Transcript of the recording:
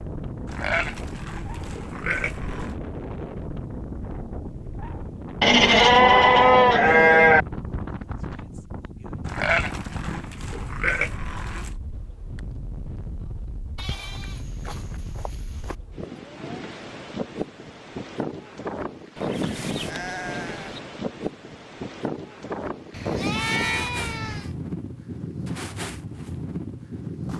(no speech)